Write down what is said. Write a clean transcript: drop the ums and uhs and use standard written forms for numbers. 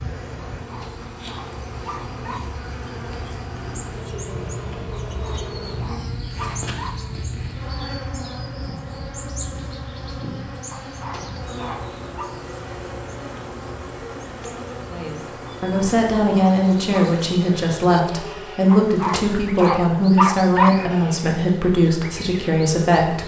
Margot sat down again in the chair which she had just left, and looked at the two people upon whom his startling announcement had produced such a curious effect.